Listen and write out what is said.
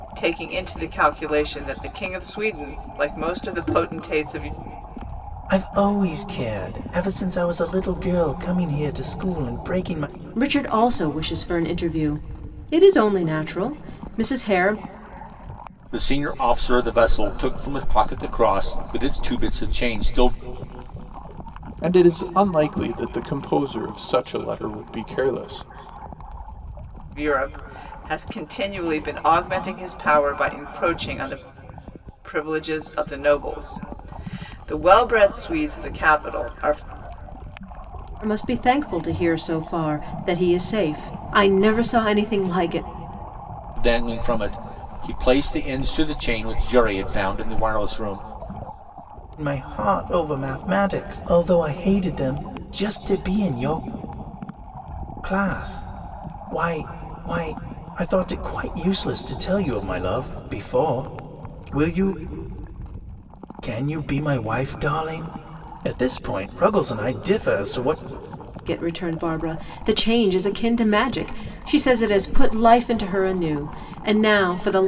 taking into the calculation that the King of Sweden, like most of the potentates of... I've always cared, ever since I was a little girl coming here to school and breaking my... Richard also wishes for an interview. It is only natural. Mrs. Hare... The senior officer of the vessel took from his pocket the cross, with its 2 bits of chain still... And it is unlikely that the composer of such a letter would be careless. Europe has continually been augmenting his power by encroaching on the privileges of the nobles. The well-bred Swedes of the capital are... I must be thankful to hear so far that he is safe. I never saw anything like it. Dangling from it, he placed the ends to the chain which Jerry had found in the wireless room. My heart over mathematics, although I hated them, just to be in your class. Why, I thought it quite useless to tell you of my love before. Can you be my wife, darling? At this point, Ruggles and I differ as to what... returned Barbara. The change is akin to magic. She says it has put life into her anew. And now, for the